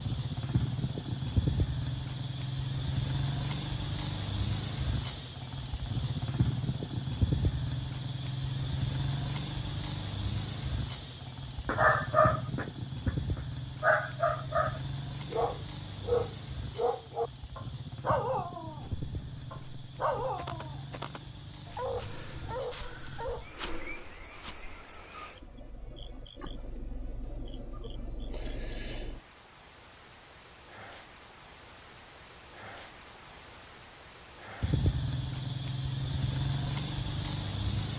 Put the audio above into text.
(no speech)